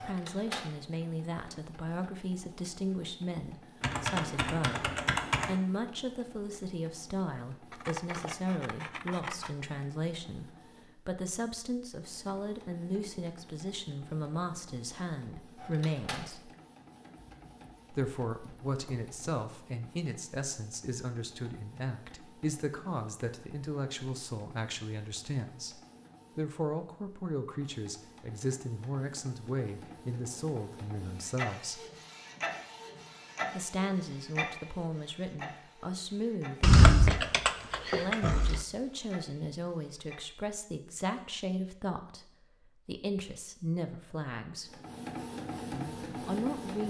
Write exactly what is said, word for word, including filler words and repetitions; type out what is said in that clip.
Translation is mainly that of the biographies of distinguished men cited above, and much of the felicity of style is necessarily lost in translation, but the substance of solid and lucid exposition from a master's hand remains. Therefore, what in itself and in its essence is understood in act is the cause that the intellectual soul actually understands. Therefore, all corporeal creatures exist in a more excellent way in the soul than in themselves. The stanzas in which the poem is written are smooth and easy. The language is so chosen as always to express the exact shade of thought. The interest never flags. On what